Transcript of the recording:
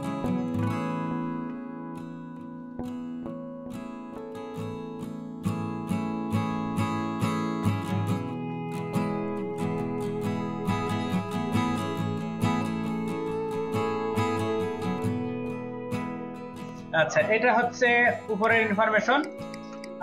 আচ্ছা, এটা হচ্ছে উপরের ইনফরমেশন।